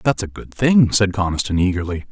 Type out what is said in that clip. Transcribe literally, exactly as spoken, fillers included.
"That's a good thing," said Coniston eagerly.